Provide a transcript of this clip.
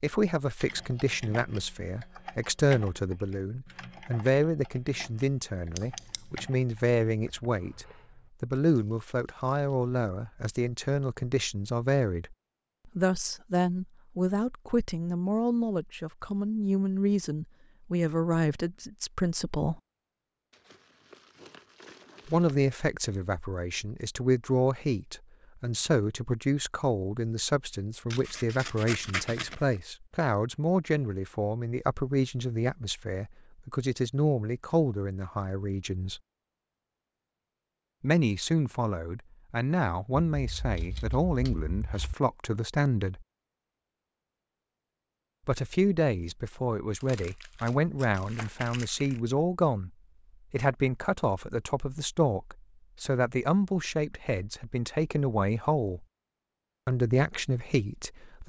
If we have a fixed condition of atmosphere external to the balloon and vary the conditions internally, which means varying its weight, the balloon will float higher or lower as the internal conditions are varied. Thus, then, without quitting the moral knowledge of common human reason, we have arrived at its principle. One of the effects of evaporation is to withdraw heat, and so to produce cold in the substance from which the evaporation takes place. Clouds more generally form in the upper regions of the atmosphere because it is normally colder in the higher regions. Many soon followed, and now one may say that all England has flocked to the standard. But a few days before it was ready, I went round and found the seed was all gone. It had been cut off at the top of the stalk, so that the umbel-shaped heads had been taken away whole. Under the action of heat,